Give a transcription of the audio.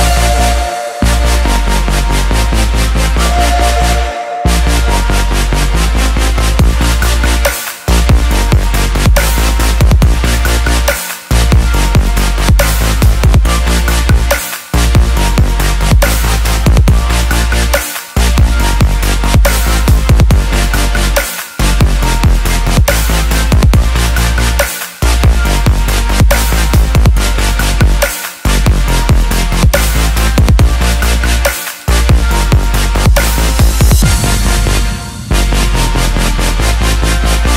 (no speech)